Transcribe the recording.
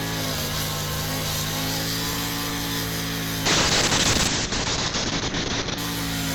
(no speech)